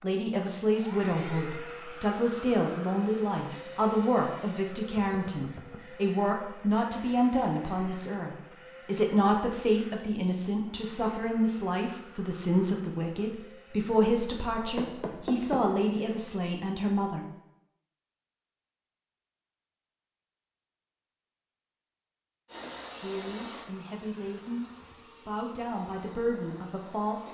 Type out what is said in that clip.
Lady Eversley's Widowhood, Douglas Dale's Lonely Life, are the work of Victor Carrington, a work not to be undone upon this earth. Is it not the fate of the innocent to suffer in this life for the sins of the wicked? Before his departure, he saw Lady Eversley and her mother. Weary and heavy laden, bowed down by the burden of a false